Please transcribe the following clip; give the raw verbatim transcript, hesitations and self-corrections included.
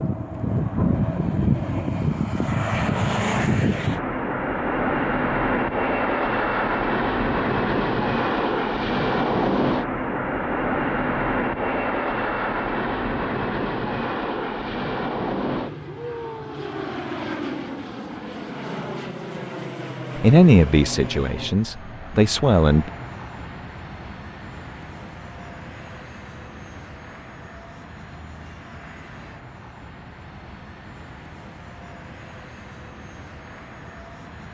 In any of these situations, they swell and